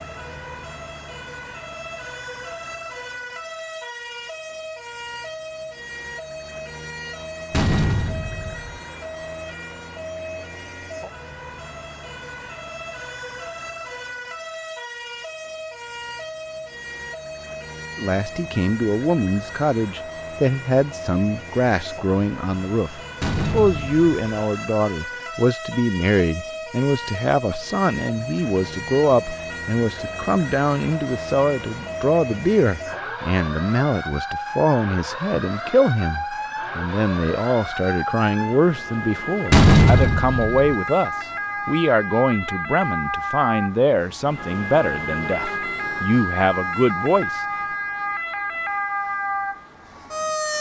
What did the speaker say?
Last he came to a woman's cottage that had some grass growing on the roof. "Suppose you and our daughter was to be married, and was to have a son, and he was to grow up, and was to come down into the cellar to draw the beer, and the mallet was to fall on his head and kill him." And then they all started crying worse than before. "Better come away with us. We are going to Bremen to find there something better than death. You have a good voice."